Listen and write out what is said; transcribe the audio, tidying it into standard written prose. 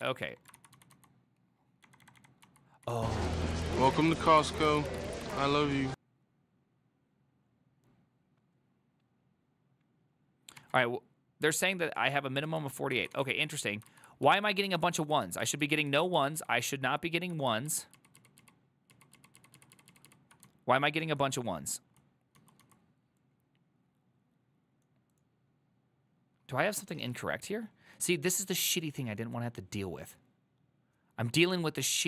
Okay. Oh. Welcome to Costco. I love you. All right. Well, they're saying that I have a minimum of 48. Okay, interesting. Why am I getting a bunch of ones? I should be getting no ones. I should not be getting ones. Why am I getting a bunch of ones? Do I have something incorrect here? See, this is the shitty thing I didn't want to have to deal with. I'm dealing with the shit.